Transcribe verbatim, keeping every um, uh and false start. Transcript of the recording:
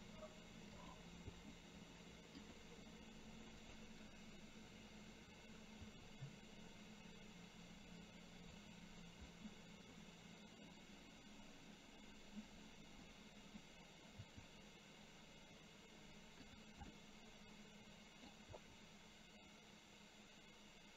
(no speech)